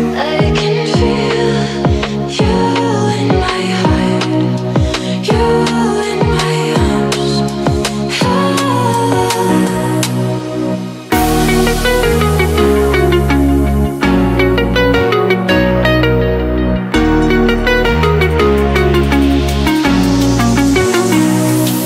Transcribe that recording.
(no speech)